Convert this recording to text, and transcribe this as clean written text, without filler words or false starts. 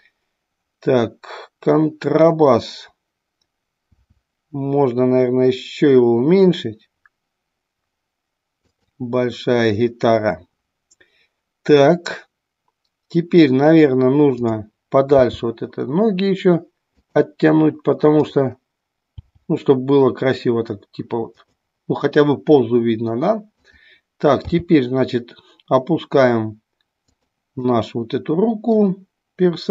Так, контрабас. Можно, наверное, еще его уменьшить. Большая гитара. Так, теперь, наверное, нужно подальше вот это ноги еще оттянуть, потому что, ну, чтобы было красиво, так, типа вот, ну, хотя бы позу видно, да? Так, теперь, значит, опускаем нашу вот эту руку персонажа.